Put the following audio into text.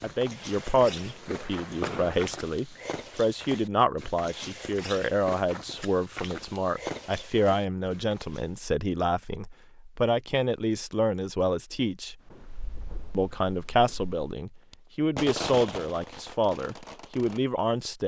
"I beg your pardon," repeated Euphra hastily, for as Hugh did not reply, she feared her arrow had swerved from its mark. "I fear I am no gentleman," said he, laughing, "but I can at least learn as well as teach. Kind of castle building. He would be a soldier like his father. He would leave Arnstead